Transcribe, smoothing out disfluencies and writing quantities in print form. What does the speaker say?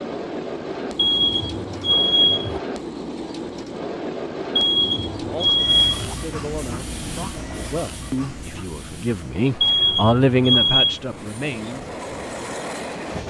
Well, if you will forgive me, are living in the patched up remains